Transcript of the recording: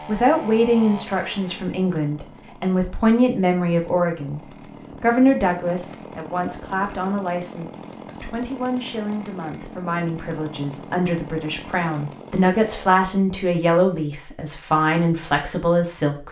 Without waiting instructions from England, and with poignant memory of Oregon, Governor Douglas at once clapped on a license of 21 shillings a month for mining privileges under the British Crown. The nuggets flattened to a yellow leaf as fine and flexible as silk.